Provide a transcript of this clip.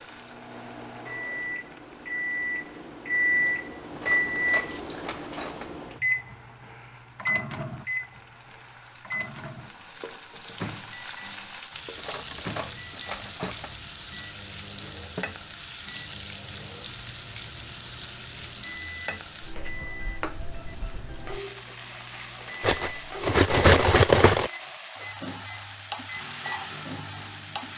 (no speech)